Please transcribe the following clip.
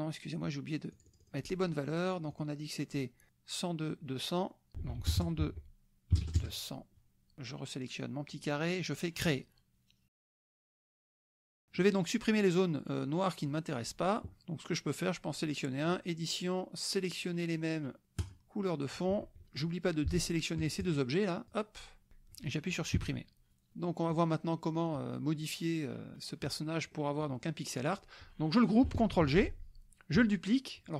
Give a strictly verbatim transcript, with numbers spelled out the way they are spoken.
Non, excusez-moi, j'ai oublié de mettre les bonnes valeurs. Donc on a dit que c'était cent deux, deux cents. Donc cent deux, deux cents. Je resélectionne mon petit carré, je fais créer. Je vais donc supprimer les zones euh, noires qui ne m'intéressent pas. Donc ce que je peux faire, je peux en sélectionner un. Édition, sélectionner les mêmes couleurs de fond. J'oublie pas de désélectionner ces deux objets là. Hop. Et j'appuie sur supprimer. Donc on va voir maintenant comment euh, modifier euh, ce personnage pour avoir donc un pixel art. Donc je le groupe, contrôle G. Je le duplique. Alors